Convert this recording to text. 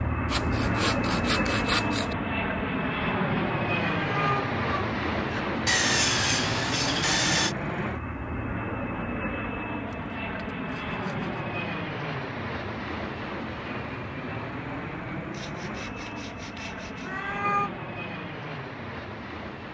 (no speech)